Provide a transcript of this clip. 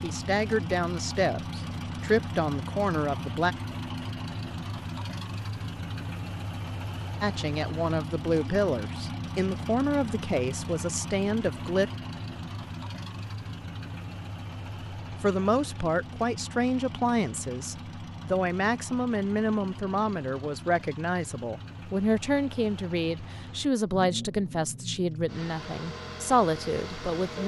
He staggered down the steps, tripped on the corner of the black, catching at one of the blue pillars. In the corner of the case was a stand of glitter. For the most part, quite strange appliances, though a maximum and minimum thermometer was recognizable. When her turn came to read, she was obliged to confess that she had written nothing. Solitude, but with